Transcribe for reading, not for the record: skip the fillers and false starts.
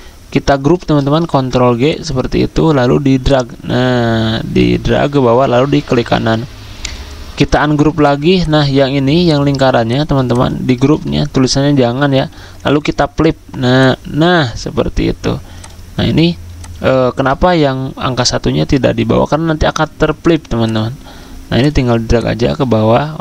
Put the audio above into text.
Kita grup teman-teman, Ctrl G seperti itu, lalu di drag. Nah, di drag ke bawah lalu diklik kanan. Kita ungroup lagi. Nah, yang ini yang lingkarannya teman-teman, di grupnya tulisannya jangan ya. Lalu kita flip. Nah seperti itu. Nah, ini kenapa yang angka 1-nya tidak di bawah, karena nanti akan terflip teman-teman. Nah, ini tinggal drag aja ke bawah.